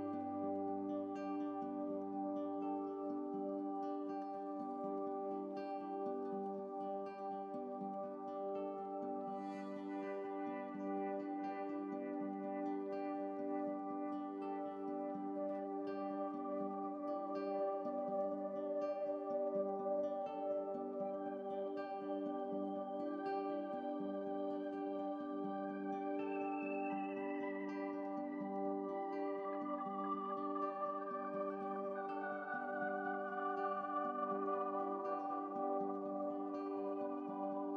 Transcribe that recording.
(no speech)